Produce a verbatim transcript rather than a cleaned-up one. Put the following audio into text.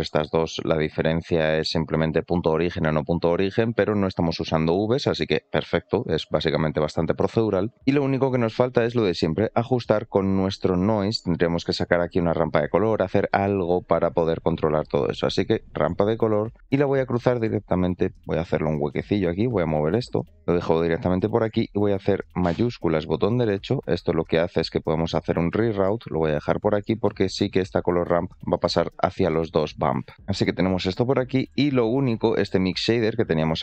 estas dos la diferencia es simplemente punto origen o no punto origen, pero no estamos usando Vs, así que perfecto, es básicamente bastante procedural. Y lo único que nos falta es lo de siempre, ajustar con nuestro noise. Tendríamos que sacar aquí una rampa de color, hacer algo para poder controlar todo eso. Así que rampa de color y la voy a cruzar directamente, voy a hacerle un huequecillo aquí, voy a mover esto, lo dejo directamente por aquí y voy a hacer mayúsculas botón derecho. Esto lo que hace es que podemos hacer un reroute, lo voy a dejar por aquí porque sí que esta color ramp va a pasar hacia los dos bump. Así que tenemos esto por aquí y lo único, este mix shader que teníamos